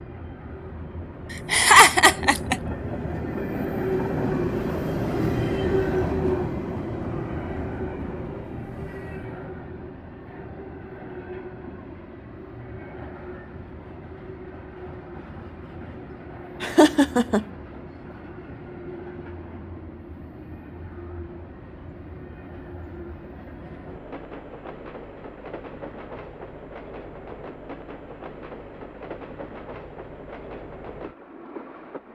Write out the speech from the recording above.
(no speech)